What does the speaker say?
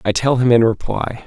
I tell him in reply.